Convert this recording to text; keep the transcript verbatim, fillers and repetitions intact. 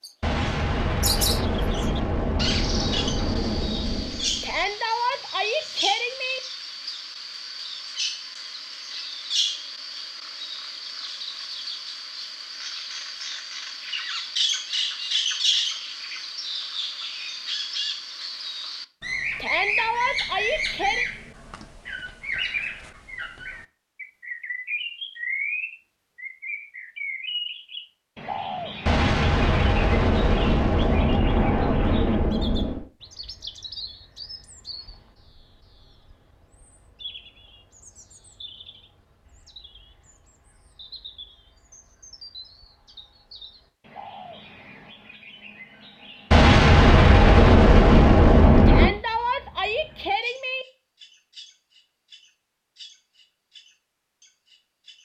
Ten dollars? Are you kidding me? Ten dollars? Are you kidding?